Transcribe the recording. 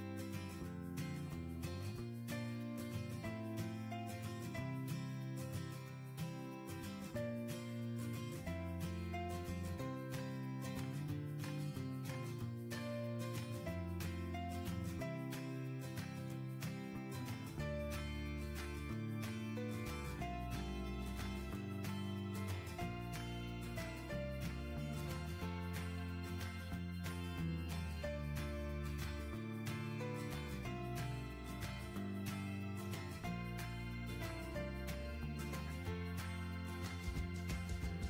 (no speech)